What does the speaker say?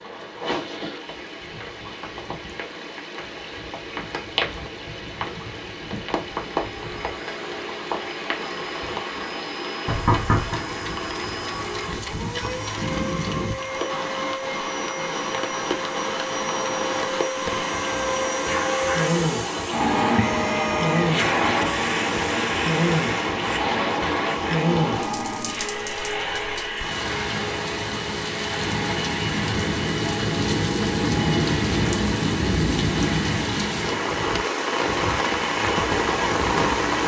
(no speech)